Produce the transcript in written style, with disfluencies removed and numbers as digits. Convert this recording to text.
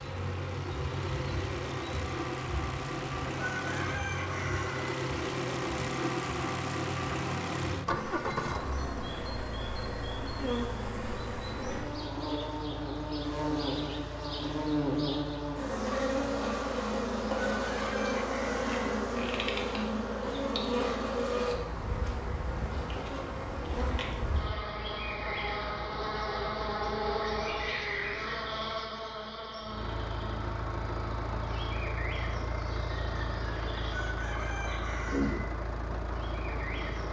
(no speech)